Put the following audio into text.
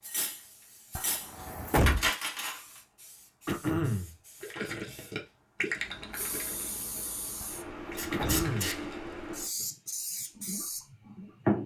(no speech)